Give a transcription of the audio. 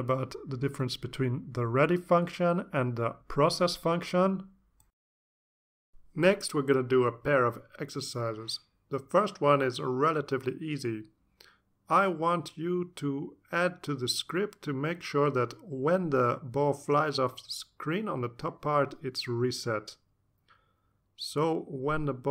about the difference between the ready function and the process function. Next, we're going to do a pair of exercises. The first one is relatively easy. I want you to add to the script to make sure that when the ball flies off the screen on the top part, it's reset. So when the ball